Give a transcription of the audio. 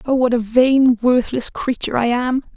Oh, what a vain, worthless creature I am!